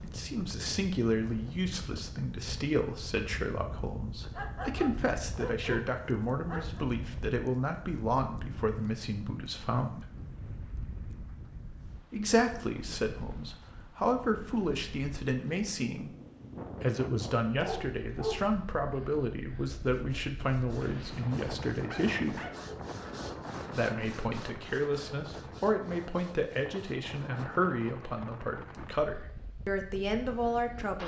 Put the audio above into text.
"It seems a singularly useless thing to steal," said Sherlock Holmes. "I confess that I share Dr. Mortimer's belief that it will not be long before the missing boot is found." "Exactly," said Holmes. "However foolish the incident may seem, as it was done yesterday, the strong probability was that we should find the words in yesterday's issue. That may point to carelessness, or it may point to agitation and hurry upon the part of the cutter." "We're at the end of all our troubles.